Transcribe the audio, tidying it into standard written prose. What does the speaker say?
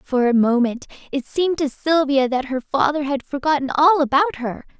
For a moment, it seemed to Sylvia that her father had forgotten all about her.